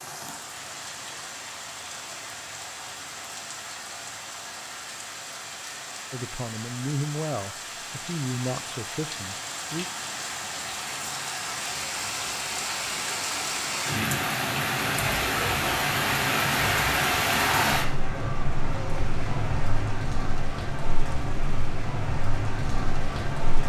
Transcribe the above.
Lord Economist knew him well, but he knew not Sir Tristram.